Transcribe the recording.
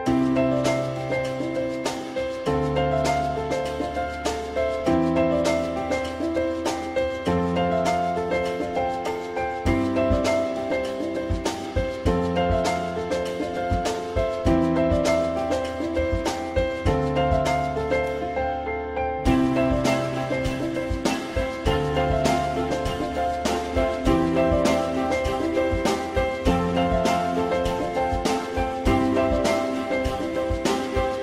(no speech)